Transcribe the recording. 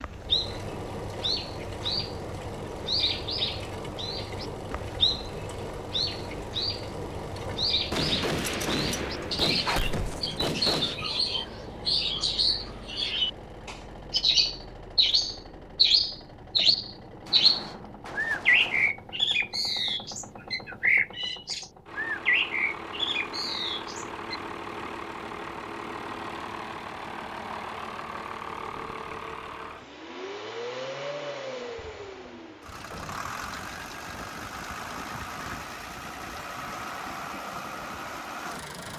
(no speech)